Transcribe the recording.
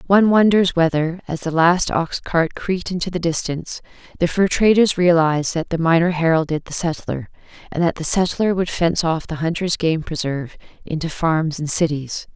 One wonders whether, as the last ox cart creaked into the distance, the fur traders realized that the miner heralded the settler, and that the settler would fence off the hunter's game preserve into farms and cities.